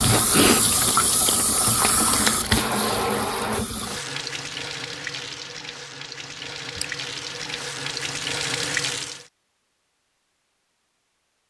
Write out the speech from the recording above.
(no speech)